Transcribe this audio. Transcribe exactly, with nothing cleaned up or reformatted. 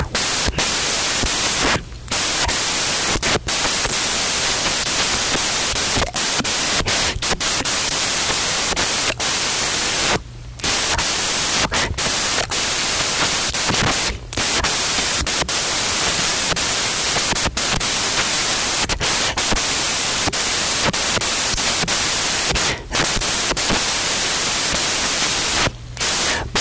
(no speech)